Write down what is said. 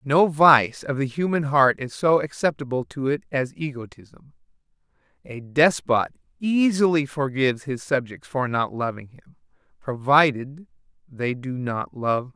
No vice of the human heart is so acceptable to it as egotism. A despot easily forgives his subjects for not loving him, provided they do not love